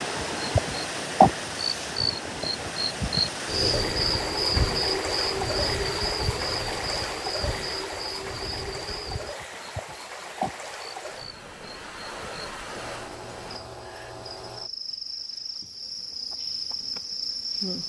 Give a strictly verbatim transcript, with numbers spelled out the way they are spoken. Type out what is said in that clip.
Hmm.